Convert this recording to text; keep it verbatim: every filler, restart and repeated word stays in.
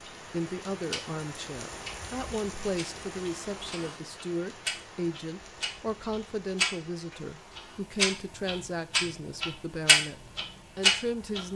in the other armchair, that one placed for the reception of the steward, agent, or confidential visitor who came to transact business with the baronet, and trimmed his